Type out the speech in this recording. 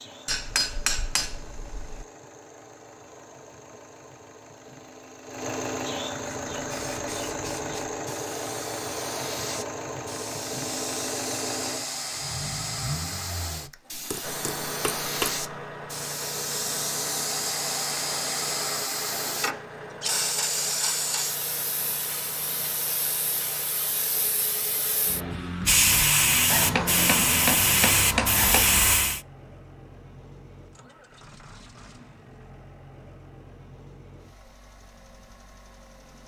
(no speech)